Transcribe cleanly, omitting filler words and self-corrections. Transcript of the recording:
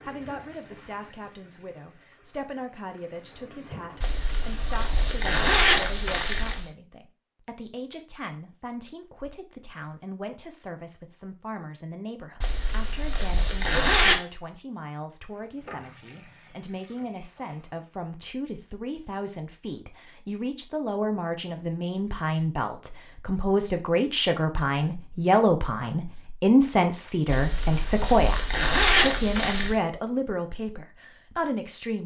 Having got rid of the staff captain's widow, Stepan Arkadyevitch took his hat and stopped to wonder whether he had forgotten anything. At the age of 10, Fantine quitted the town and went to service with some farmers in the neighborhood. After advancing 15 or 20 miles toward Yosemite and making an ascent of from 2,000 to 3,000 feet, you reach the lower margin of the main pine belt, composed of great sugar pine, yellow pine, incense cedar, and sequoia. Took in and read a liberal paper, not an extreme